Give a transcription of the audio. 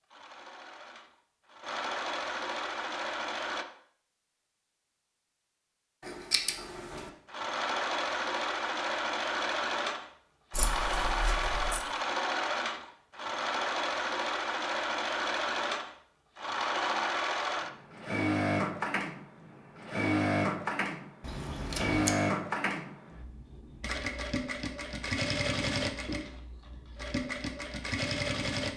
(no speech)